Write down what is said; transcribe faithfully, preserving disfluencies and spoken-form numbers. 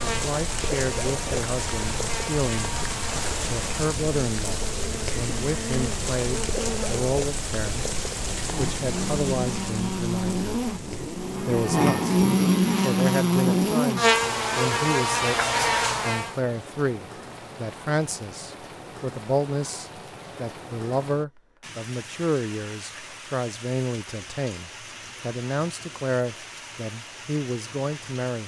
wife shared with her husband the feeling that her brother-in-law was with him played the role of parent, which had otherwise been denied her. There was lust, for there had been a time when he was six and Claire three, that Frances, with the boldness that the lover of mature years tries vainly to attain, had announced to Clara that he was going to marry